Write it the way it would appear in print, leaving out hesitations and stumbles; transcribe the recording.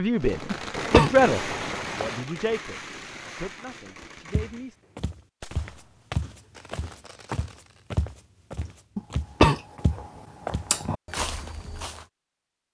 have you been? Where's Gretel? What did you take her? I took nothing. She gave me...